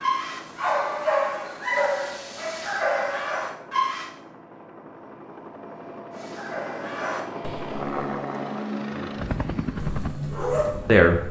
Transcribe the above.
There.